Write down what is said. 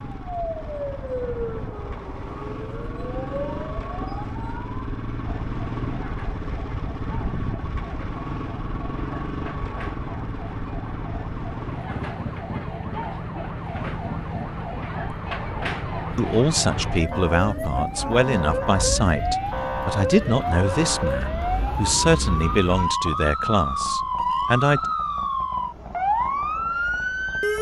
All such people of our parts well enough by sight, but I did not know this man, who certainly belonged to their class, and I